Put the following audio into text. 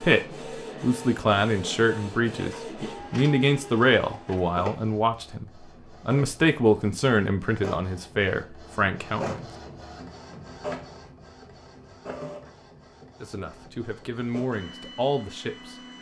Hit, loosely clad in shirt and breeches, leaned against the rail a while and watched him, unmistakable concern imprinted on his fair, frank countenance. That's enough to have given moorings to all the ships